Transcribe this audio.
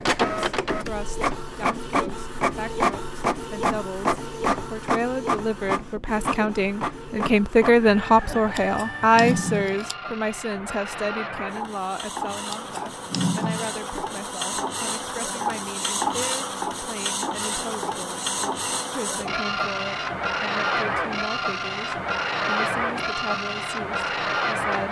thrust, down throws, back throws, and doubles. For trailer delivered were past counting, and came thicker than hops or hail. I, sirs, for my sins have studied canon law at Salamanca, and I rather prick myself on expressing my meaning clear, plain, and intelligible. Chris then came forward, and went through 2 more figures, and as soon as the tableau ceased, he said,